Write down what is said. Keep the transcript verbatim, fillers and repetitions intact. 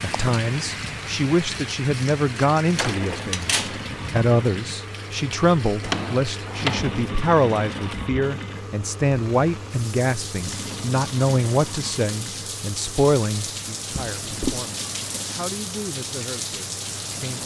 At times, she wished that she had never gone into the affair. At others, she trembled lest she should be paralyzed with fear and stand white and gasping, not knowing what to say and spoiling the entire performance. How do you do, Mister Herzog?